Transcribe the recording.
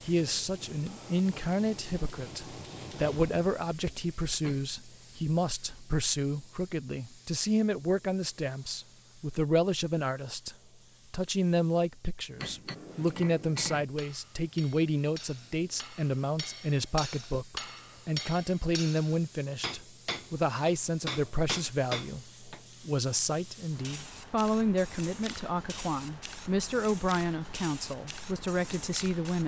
He is such an incarnate hypocrite, that whatever object he pursues, he must pursue crookedly. To see him at work on the stamps, with the relish of an artist, touching them like pictures, looking at them sideways, taking weighty notes of dates and amounts in his pocket book, and contemplating them when finished, with a high sense of their precious value, was a sight indeed. Following their commitment to Occoquan, Mr. O'Brien of counsel was directed to see the women